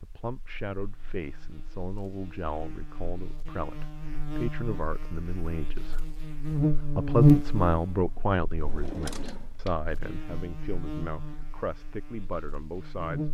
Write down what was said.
The plump-shadowed face and sullen oval jowl recalled a prelate, patron of arts in the Middle Ages. A pleasant smile broke quietly over his lips. Sighed, and having filled his mouth with crust thickly buttered on both sides,